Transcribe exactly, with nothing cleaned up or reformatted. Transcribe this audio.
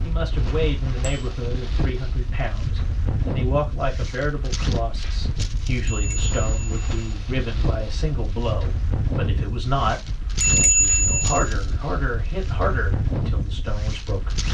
He must have weighed in the neighborhood of three hundred pounds, and he walked like a veritable colossus. Usually the stone would be riven by a single blow, but if it was not, the nails would go harder, harder, hit harder, until the stone was broken.